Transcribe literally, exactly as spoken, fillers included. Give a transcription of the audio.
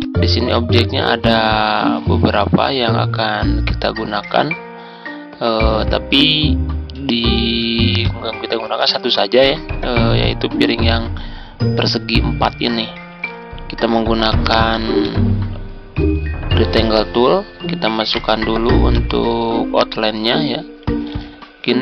Di sini objeknya ada beberapa yang akan kita gunakan, e, tapi di kita gunakan satu saja ya, e, yaitu piring yang persegi empat ini. Kita menggunakan rectangle tool, kita masukkan dulu untuk outline-nya ya.